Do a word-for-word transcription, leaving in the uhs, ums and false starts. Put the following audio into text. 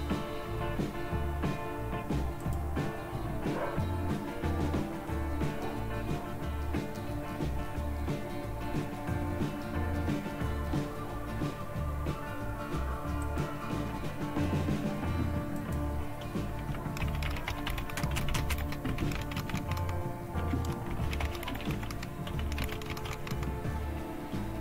(no speech)